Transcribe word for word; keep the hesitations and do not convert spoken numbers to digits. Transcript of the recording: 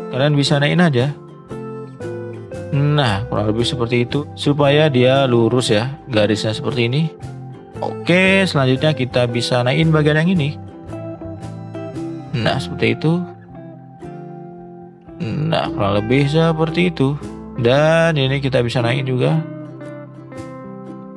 Kalian bisa naikin aja. Nah, kurang lebih seperti itu. Supaya dia lurus ya, garisnya seperti ini. Oke, selanjutnya kita bisa naikin bagian yang ini. Nah, seperti itu. Nah, kurang lebih seperti itu. Dan ini kita bisa naikin juga.